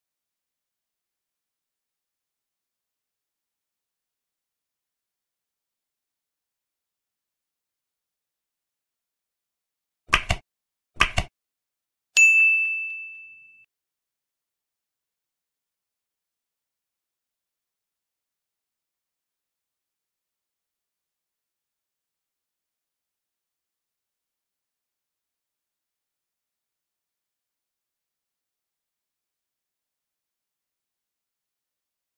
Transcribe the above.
(no speech)